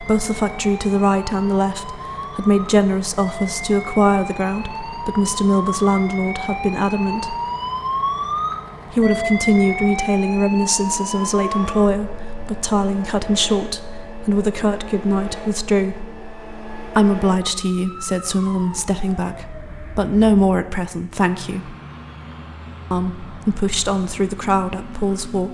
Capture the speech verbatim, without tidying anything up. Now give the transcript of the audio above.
Both the factory to the right and the left had made generous offers to acquire the ground, but Mister Milbur's landlord had been adamant. He would have continued retailing reminiscences of his late employer, but Tarling cut him short, and with a curt good night withdrew. "I'm obliged to you," said Swinburne, stepping back, "but no more at present, thank you," um, and pushed on through the crowd up Paul's Walk.